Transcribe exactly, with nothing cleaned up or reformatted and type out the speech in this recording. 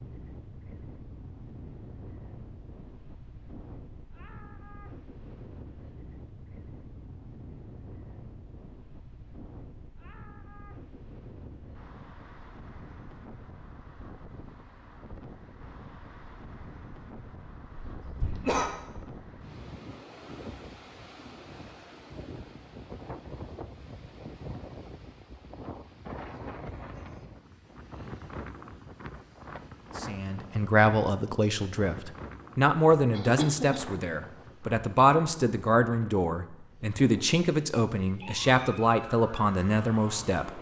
Sand and gravel of the glacial drift. Not more than a dozen steps were there, but at the bottom stood the guardroom door, and through the chink of its opening a shaft of light fell upon the nethermost step.